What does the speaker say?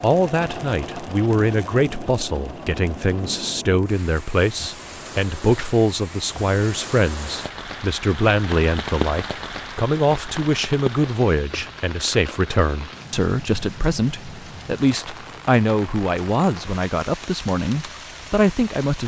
All that night we were in a great bustle, getting things stowed in their place, and boatfuls of the squire's friends, Mr. Blandley and the like, coming off to wish him a good voyage and a safe return. Sir, just at present, at least I know who I was when I got up this morning, but I think I must have